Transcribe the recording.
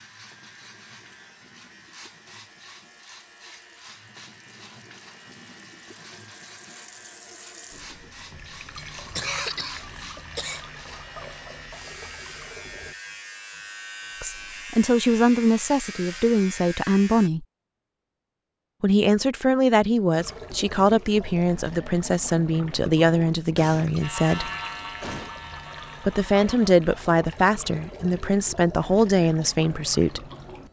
until she was under the necessity of doing so to Anne Bonny. When he answered firmly that he was, she called up the appearance of the Princess Sunbeam to the other end of the gallery and said. But the phantom did but fly the faster, and the prince spent the whole day in this vain pursuit.